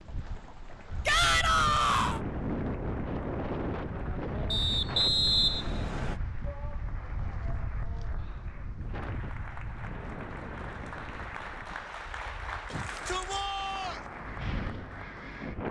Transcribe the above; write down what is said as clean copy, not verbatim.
Get him! Come on!